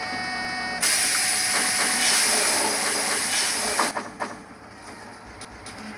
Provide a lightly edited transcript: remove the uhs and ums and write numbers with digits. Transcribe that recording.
(no speech)